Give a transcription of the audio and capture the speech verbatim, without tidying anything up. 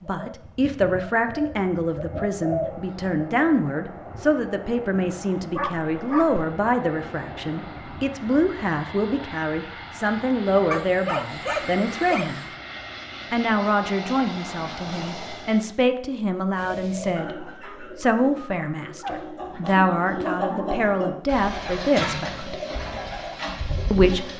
But if the refracting angle of the prism be turned downward, so that the paper may seem to be carried lower by the refraction, its blue half will be carried something lower thereby than its red half. And now Roger joined himself to him, and spake to him aloud, and said, So, fair master, thou art out of the peril of death for this bout. Which